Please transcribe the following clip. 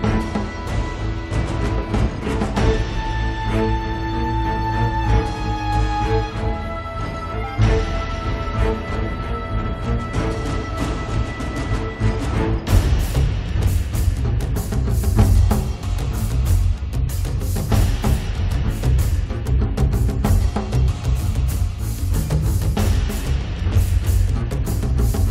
(no speech)